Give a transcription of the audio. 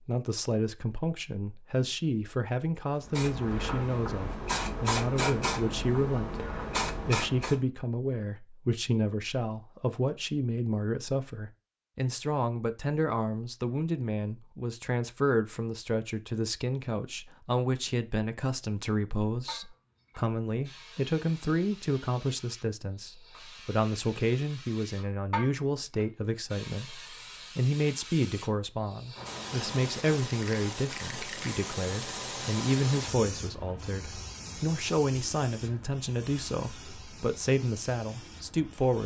not the slightest compunction has she for having caused the misery she knows of, and not a whit would she relent if she could become aware, which she never shall, of what she made Margaret suffer." In strong but tender arms the wounded man was transferred from the stretcher to the skin couch on which he had been accustomed to repose. Commonly it took him 3 to accomplish this distance, but on this occasion he was in an unusual state of excitement, and he made speed to correspond. "This makes everything very different," he declared, and even his voice was altered. "Nor show any sign of an intention to do so, but, save in the saddle, stoop forward